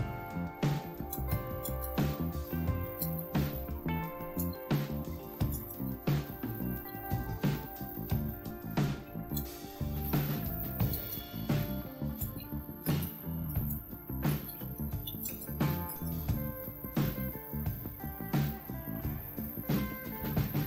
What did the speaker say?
(no speech)